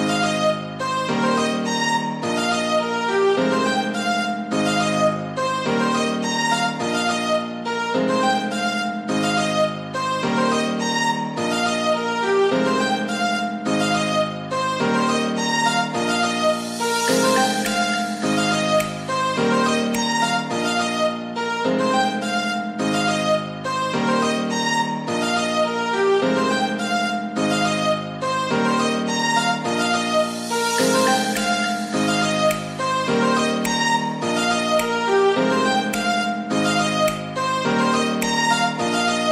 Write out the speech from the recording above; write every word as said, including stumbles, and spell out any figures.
(no speech)